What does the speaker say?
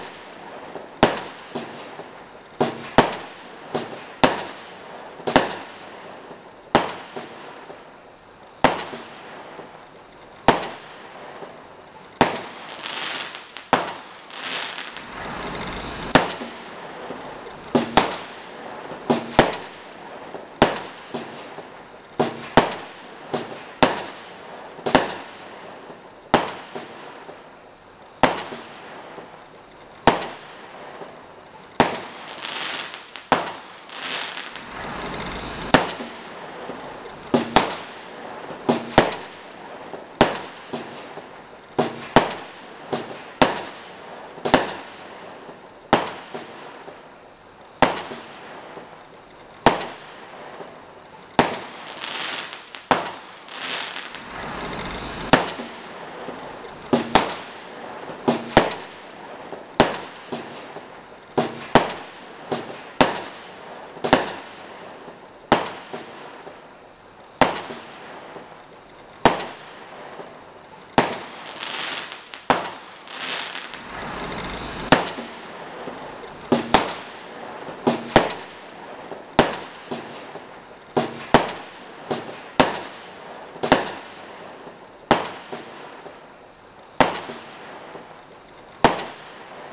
(no speech)